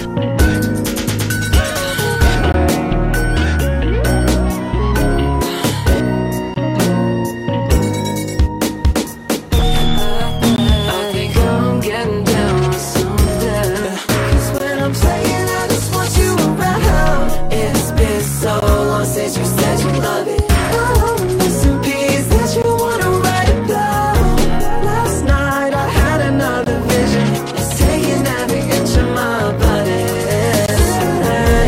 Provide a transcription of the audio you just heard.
(no speech)